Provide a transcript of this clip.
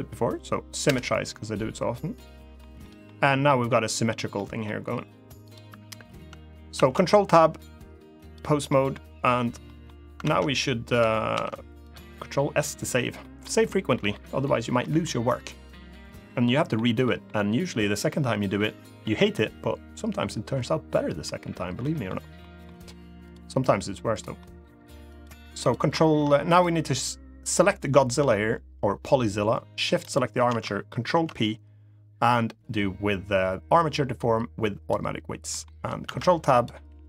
before, so symmetrize because I do it so often. And now we've got a symmetrical thing here going. So Control Tab, post mode, and now we should Control S to save. Save frequently, otherwise you might lose your work. And you have to redo it, and usually the second time you do it, you hate it, but sometimes it turns out better the second time, believe me or not. Sometimes it's worse though. So now we need to select the Godzilla here, or Polyzilla, shift select the armature, Control P, and do with the armature deform with automatic weights. And Control Tab,